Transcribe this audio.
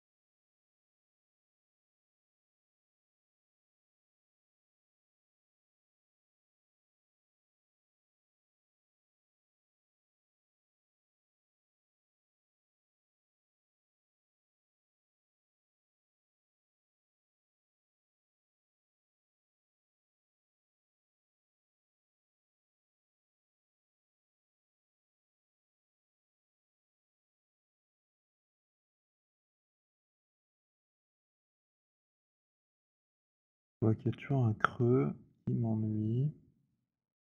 Je vois qu'il y a toujours un creux qui m'ennuie.